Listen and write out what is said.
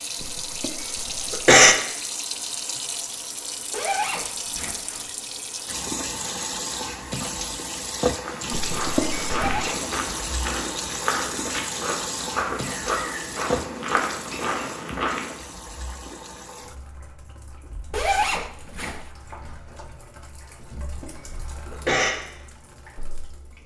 (no speech)